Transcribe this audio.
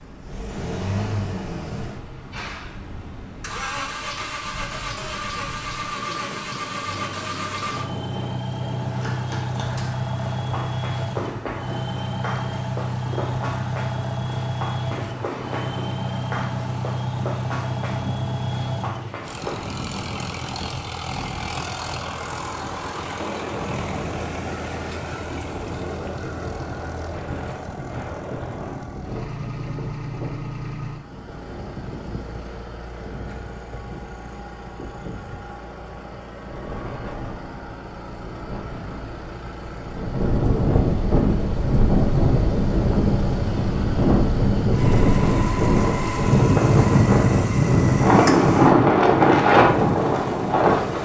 (no speech)